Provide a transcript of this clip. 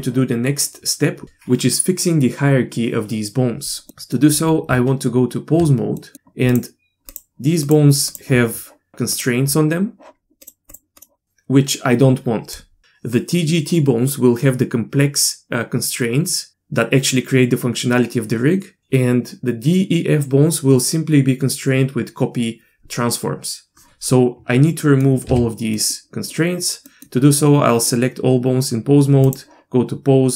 to do the next step, which is fixing the hierarchy of these bones. So to do so, I want to go to pose mode, and these bones have constraints on them, which I don't want. The TGT bones will have the complex constraints that actually create the functionality of the rig, and the DEF bones will simply be constrained with copy transforms. So I need to remove all of these constraints. To do so, I'll select all bones in pose mode, go to pose,